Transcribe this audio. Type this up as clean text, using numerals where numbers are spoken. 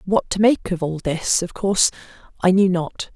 What to make of all this, of course, I knew not.